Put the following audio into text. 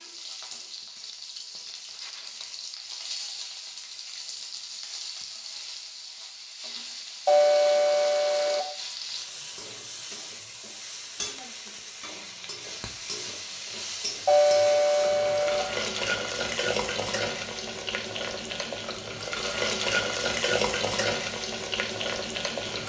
(no speech)